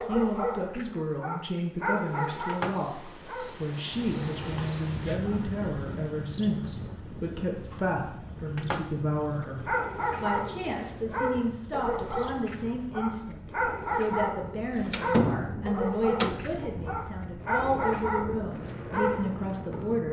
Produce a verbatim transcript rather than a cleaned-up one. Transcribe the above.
He locked up his girl and chained Pithecanthus to a rock, where she has remained in deadly terror ever since, but kept fat for me to devour her. By chance the singing stopped upon the same instant, so that the Baron's remark and the noise his foot had made sounded all over the room. Pacing across the border